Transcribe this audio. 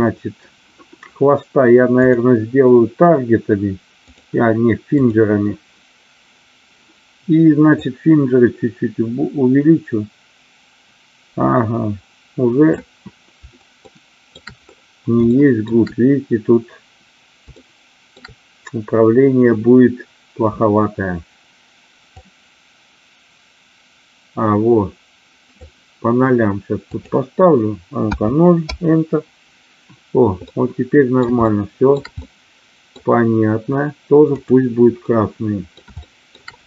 Значит, хвоста я, наверное, сделаю таргетами, а не финджерами. И, значит, финджеры чуть-чуть увеличу. Ага, уже не есть гуд. Видите, тут управление будет плоховатое. А, вот. По нолям сейчас тут поставлю. Ну-ка, 0, Enter. О, вот теперь нормально все. Понятно. Тоже пусть будет красный.